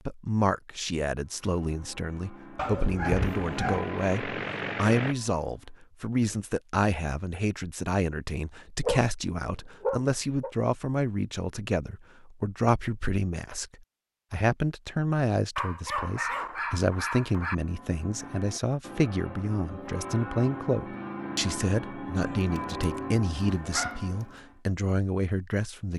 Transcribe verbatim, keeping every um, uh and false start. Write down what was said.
But Mark, she added slowly and sternly, opening the other door to go away, I am resolved, for reasons that I have and hatreds that I entertain, to cast you out, unless you withdraw from my reach altogether, or drop your pretty mask. I happened to turn my eyes toward this place, as I was thinking of many things, and I saw a figure beyond, dressed in a plain cloak, she said, not deigning to take any heed of this appeal, and drawing away her dress from the